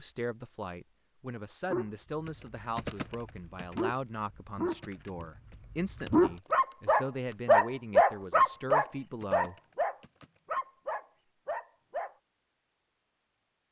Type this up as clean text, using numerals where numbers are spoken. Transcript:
stare of the flight, when of a sudden the stillness of the house was broken by a loud knock upon the street door. Instantly, as though they had been awaiting it, there was a stir of feet below,